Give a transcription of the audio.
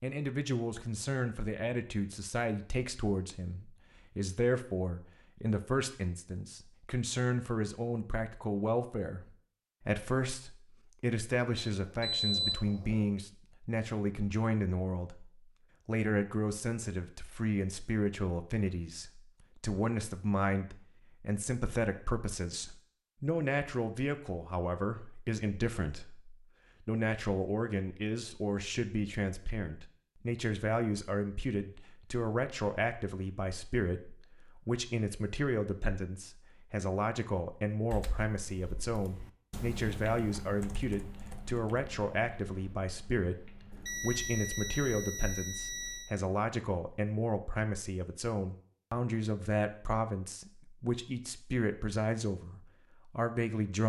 An individual's concern for the attitude society takes towards him is therefore, in the first instance, concern for his own practical welfare. At first, it establishes affections between beings naturally conjoined in the world. Later, it grows sensitive to free and spiritual affinities, to oneness of mind and sympathetic purposes. No natural vehicle, however, is indifferent. No natural organ is or should be transparent. Nature's values are imputed to her retroactively by spirit, which in its material dependence has a logical and moral primacy of its own. Nature's values are imputed to her retroactively by spirit, which in its material dependence has a logical and moral primacy of its own. Boundaries of that province which each spirit presides over are vaguely drawn